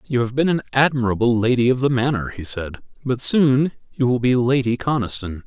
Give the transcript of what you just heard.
"You have been an admirable lady of the manor," he said, "but soon you will be Lady Conniston."